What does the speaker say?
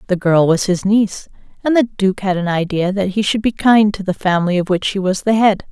The girl was his niece, and the Duke had an idea that he should be kind to the family of which he was the head.